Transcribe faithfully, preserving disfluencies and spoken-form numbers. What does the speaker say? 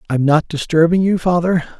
I'm not disturbing you, Father.